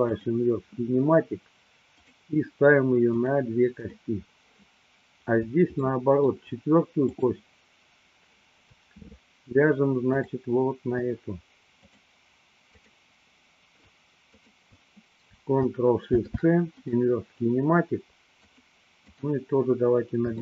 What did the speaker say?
Пишем ее в кинематик и ставим ее на 2 кости. А здесь наоборот 4-ю кость вяжем, значит, вот на эту. Ctrl-Shift-C, инверс кинематик. Ну и тоже давайте на